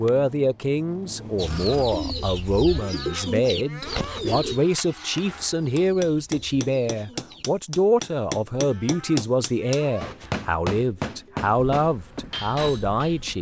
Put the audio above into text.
worthier kings, or more a Roman's bed? What race of chiefs and heroes did she bear? What daughter of her beauties was the heir? How lived, how loved, how died she?